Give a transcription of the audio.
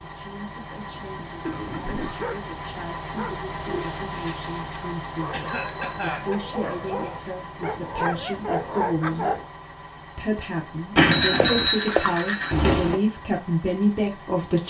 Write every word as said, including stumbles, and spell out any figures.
Chances and changes are shared with ChatGPT information constantly, associating itself with the passion of the woman. Pat Happen, presented with the powers to relieve Captain Bennydeck of the